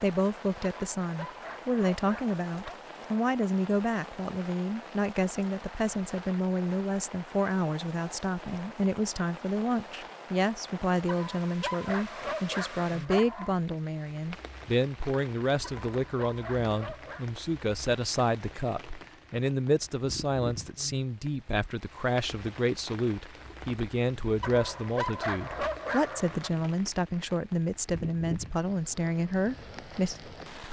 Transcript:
They both looked at the sun. What are they talking about? And why doesn't he go back, thought Levine, not guessing that the peasants had been mowing no less than 4 hours without stopping, and it was time for their lunch. Yes, replied the old gentleman shortly, and she's brought a big bundle, Marion. Then, pouring the rest of the liquor on the ground, Umsuka set aside the cup, and in the midst of a silence that seemed deep after the crash of the great salute, he began to address the multitude. What? Said the gentleman, stopping short in the midst of an immense puddle and staring at her.